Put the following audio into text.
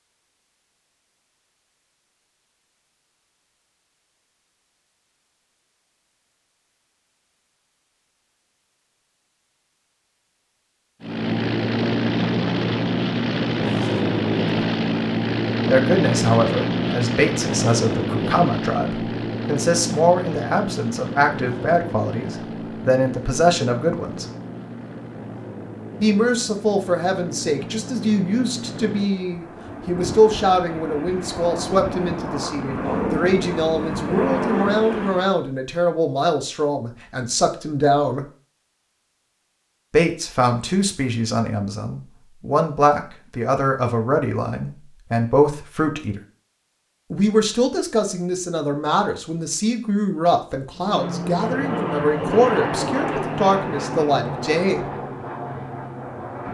Their goodness, however, as bait success of the Kukama tribe, consists more in the absence of active bad qualities than in the possession of good ones. Be merciful, for heaven's sake, just as you used to be. He was still shouting when a wind squall swept him into the sea. The raging elements whirled him round and around in a terrible maelstrom and sucked him down. Bates found 2 species on the Amazon, one black, the other of a ruddy line, and both fruit-eater. We were still discussing this and other matters when the sea grew rough and clouds gathering from every quarter obscured with darkness the light of day.